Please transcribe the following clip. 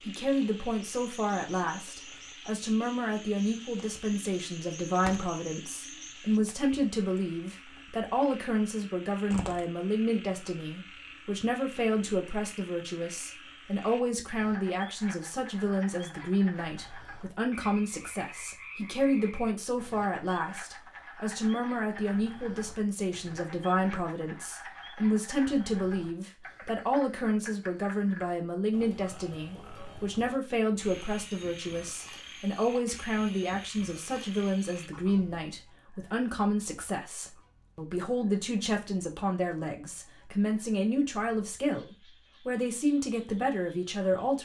He carried the point so far at last as to murmur at the unequal dispensations of divine providence, and was tempted to believe that all occurrences were governed by a malignant destiny, which never failed to oppress the virtuous, and always crowned the actions of such villains as the Green Knight with uncommon success. He carried the point so far at last as to murmur at the unequal dispensations of divine providence, and was tempted to believe that all occurrences were governed by a malignant destiny, which never failed to oppress the virtuous, and always crowned the actions of such villains as the Green Knight with uncommon success. Behold the two chieftains upon their legs, commencing a new trial of skill, where they seemed to get the better of each other